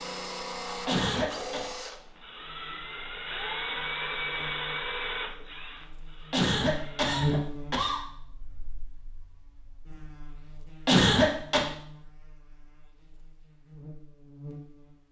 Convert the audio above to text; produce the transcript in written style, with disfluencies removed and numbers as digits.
(no speech)